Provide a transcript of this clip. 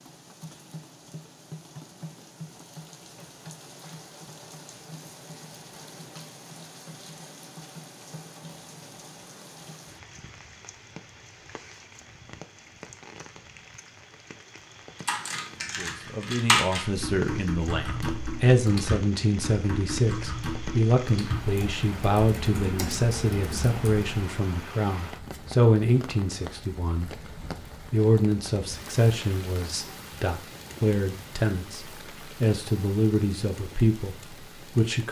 Of any officer in the land. As in 1776, reluctantly she bowed to the necessity of separation from the crown. So in 1861, the ordinance of succession was declared tenets as to the liberties of a people, which